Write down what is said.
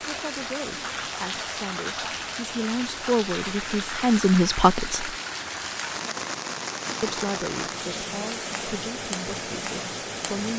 "What other way?" asked Sanders, as he lounged forward with his hands in his pockets. "Phillips Library," said Paul, projecting bookcases, "for me